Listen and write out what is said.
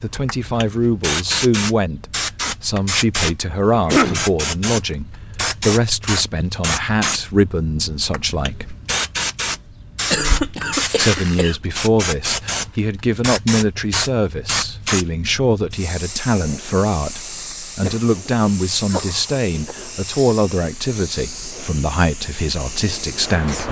The 25 rubles soon went. Some she paid to her aunt for board and lodging. The rest was spent on a hat, ribbons and such like. 7 years before this, he had given up military service, feeling sure that he had a talent for art, and had looked down with some disdain at all other activity from the height of his artistic standpoint.